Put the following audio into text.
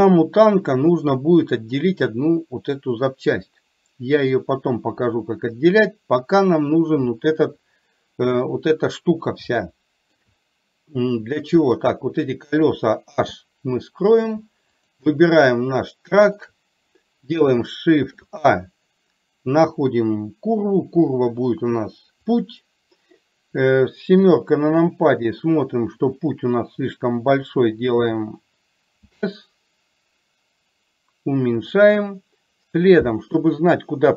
Раму танка нужно будет отделить одну вот эту запчасть. Я ее потом покажу, как отделять. Пока нам нужен вот эта штука вся. Для чего? Так, вот эти колеса аж мы скроем. Выбираем наш трак. Делаем Shift-A. Находим курву. Курва будет у нас путь. Семерка на нампаде. Смотрим, что путь у нас слишком большой. Делаем S. Уменьшаем. Следом, чтобы знать, куда